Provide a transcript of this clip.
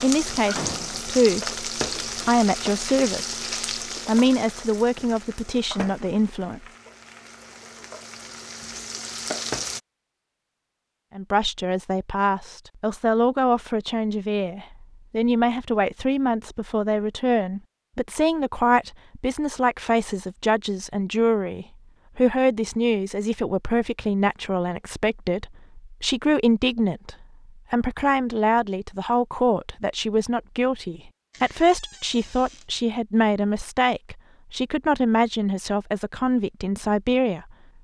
In this case, too, I am at your service. I mean as to the working of the petition, not the influence. And brushed her as they passed. Else they'll all go off for a change of air. Then you may have to wait 3 months before they return. But seeing the quiet, business-like faces of judges and jury, who heard this news as if it were perfectly natural and expected, she grew indignant, and proclaimed loudly to the whole court that she was not guilty. At first she thought she had made a mistake. She could not imagine herself as a convict in Siberia.